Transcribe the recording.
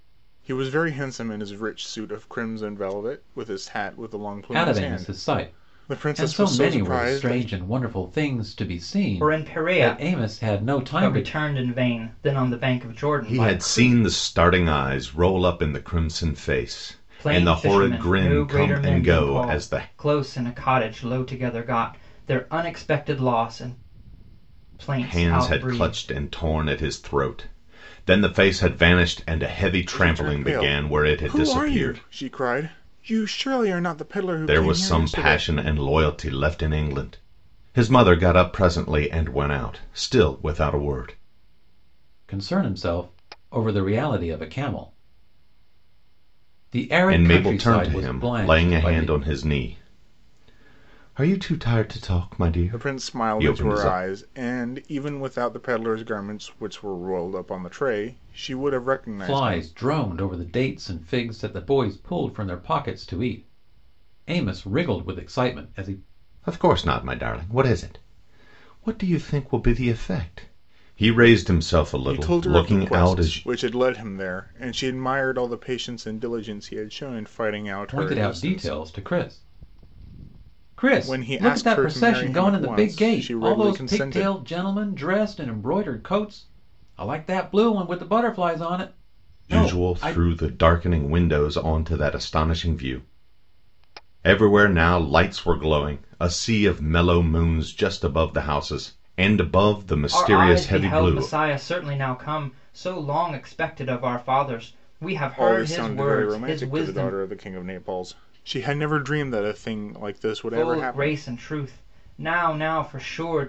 He was very handsome in his rich suit of crimson velvet, with his hat with the long plume in his hand. His sight. The princess was so many were strange and wonderful things to be seen, for in Perea that Amos had no time returned in vain. Then on the bank of Jordan he had seen the starting eyes roll up in the crimson face, and the horrid grin come and go as the close in a cottage low together got their unexpected loss and plaints hands had clutched and torn at his throat. Then the face had vanished and a heavy trampling began where it had disappeared. Who are you? She cried. You surely are not the peddler who came here yesterday. There was some passion and loyalty left in England. His mother got up presently and went out, still without a word. Concern himself over the reality of a camel. The arid and Mabel turned to him, laying a hand on his knee. Are you too tired to talk, my dear? The prince smiled into her eyes, and even without the peddler's garments which were rolled up on the tray, she would have recognized Flies droned over the dates and figs that the boys pulled from their pockets to eat. Amos wriggled with excitement as he... Of course not, my darling. What is it? What do you think will be the effect? He raised himself a little, looking out as... which had led him there, and she admired all the patience and diligence he had shown in fighting out her pointed out details to Chris. Chris, when he look at that procession going in the big gate. All those pigtailed gentlemen dressed in embroidered coats. I like that blue one with the butterflies on it. Usual through the darkening windows onto that astonishing view. Everywhere now lights were glowing, a sea of mellow moons just above the houses, and above the mysterious heavy blue. Messiah certainly now come, so long expected of our fathers. We have heard his words, his wisdom. To the daughter of the king of Naples. She had never dreamed that a thing like this would ever happen. Full of grace and truth. Now, for sure,